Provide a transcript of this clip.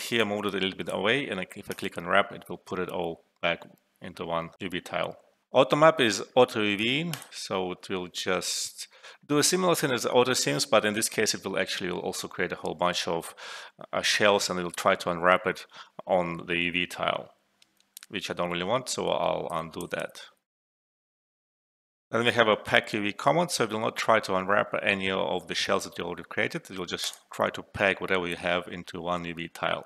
here moved it a little bit away, and if I click on wrap, it will put it all back into one UV tile. Automap is auto-UVing, so it will just do a similar thing as AutoSeams, but in this case it will also create a whole bunch of shells, and it will try to unwrap it on the UV tile, which I don't really want, so I'll undo that. Then we have a pack UV command, so it will not try to unwrap any of the shells that you already created. It will just try to pack whatever you have into one UV tile.